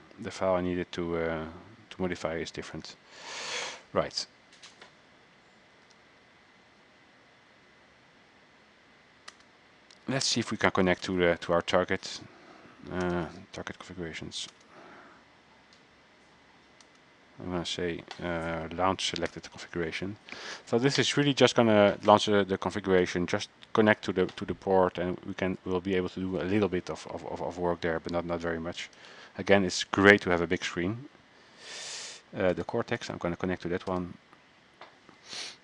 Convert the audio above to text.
the file I needed to modify is different. Right. Let's see if we can connect to our target configurations. I'm going to say launch selected configuration. So this is really just going to launch the configuration, just connect to the port, and we'll be able to do a little bit of work there, but not very much. Again, it's great to have a big screen. The Cortex, I'm going to connect to that one.